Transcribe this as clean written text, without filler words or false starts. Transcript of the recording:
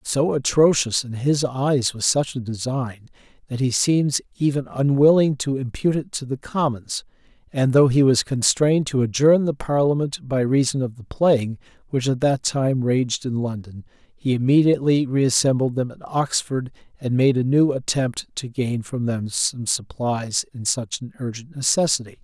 so atrocious in his eyes was such a design that he seems even unwilling to impute it to the Commons, and though he was constrained to adjourn the Parliament by reason of the plague, which at that time raged in London, he immediately reassembled them at Oxford and made a new attempt to gain from them some supplies in such an urgent necessity.